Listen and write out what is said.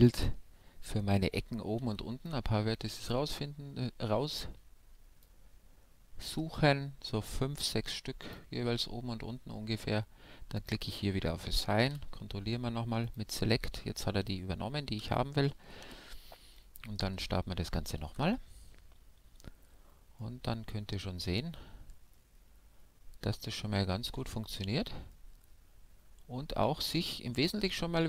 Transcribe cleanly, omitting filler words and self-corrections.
für meine Ecken oben und unten. Ein paar Vertices raussuchen, so 5, 6 Stück jeweils oben und unten ungefähr. Dann klicke ich hier wieder auf Assign, kontrollieren wir nochmal mit Select. Jetzt hat er die übernommen, die ich haben will. Und dann starten wir das Ganze nochmal. Und dann könnt ihr schon sehen, dass das schon mal ganz gut funktioniert. Und auch sich im Wesentlichen schon mal